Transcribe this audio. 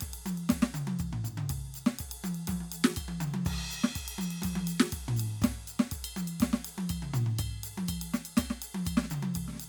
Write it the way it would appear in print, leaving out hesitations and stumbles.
(no speech)